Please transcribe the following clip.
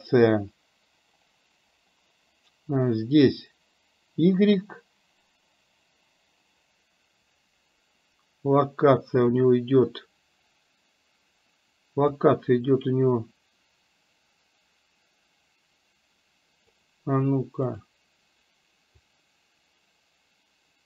С. Здесь Y. Локация у него идет. Локация идет у него. А ну-ка.